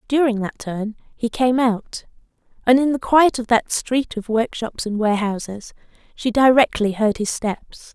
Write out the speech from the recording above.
During that turn, he came out, and in the quiet of that street of workshops and warehouses, she directly heard his steps.